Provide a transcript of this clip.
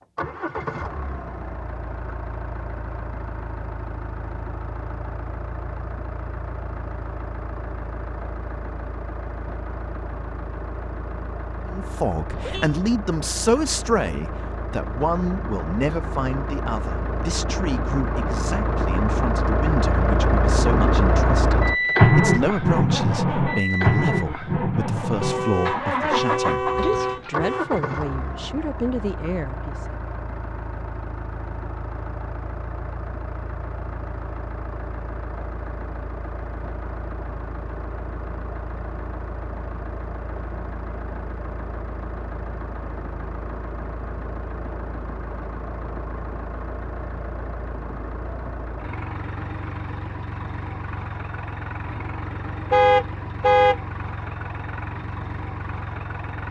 Fog and lead them so astray that one will never find the other. This tree grew exactly in front of the window in which we were so much interested, its lower branches being on a level with the first floor of the chateau. It is dreadful the way you shoot up into the air, he said.